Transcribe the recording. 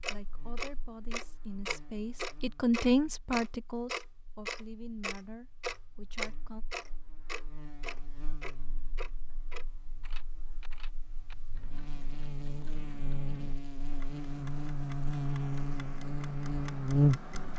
Like other bodies in space, it contains particles of living matter which are